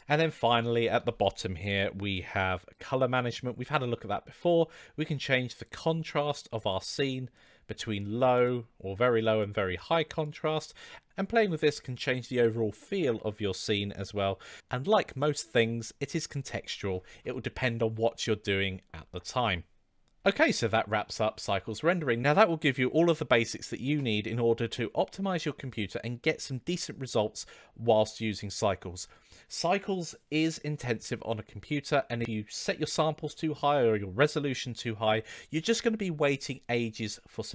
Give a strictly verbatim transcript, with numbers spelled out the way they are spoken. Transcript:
And then finally at the bottom here we have color management. We've had a look at that before. We can change the contrast of our scene between low or very low and very high contrast, and playing with this can change the overall feel of your scene as well. And like most things, it is contextual. It will depend on what you're doing at the time. Okay, so that wraps up Cycles Rendering. Now that will give you all of the basics that you need in order to optimize your computer and get some decent results whilst using Cycles. Cycles is intensive on a computer, and if you set your samples too high or your resolution too high, you're just going to be waiting ages for some